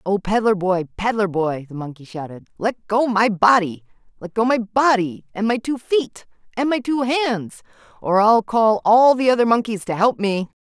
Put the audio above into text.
"Oh, peddler boy, the monkey shouted. "Let go my body! Let go my body, and my 2 feet, and my 2 hands, or I'll call all the other monkeys to help me."